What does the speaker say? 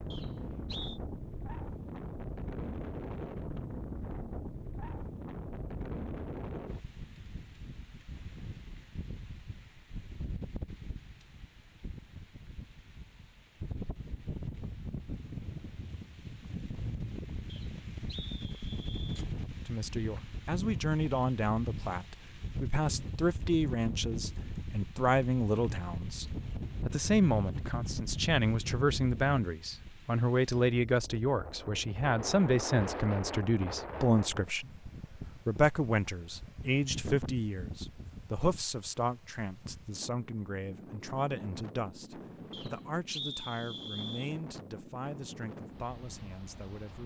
Mr. York. As we journeyed on down the Platte, we passed thrifty ranches and thriving little towns. At the same moment, Constance Channing was traversing the boundaries, on her way to Lady Augusta York's, where she had some days since commenced her duties. Full inscription. Rebecca Winters, aged 50 years. The hoofs of stock tramped the sunken grave and trod it into dust, but the arch of the tire remained to defy the strength of thoughtless hands that would have